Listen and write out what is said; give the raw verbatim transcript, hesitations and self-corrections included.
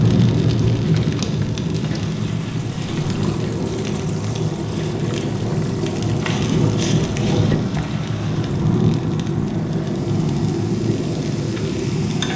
(no speech)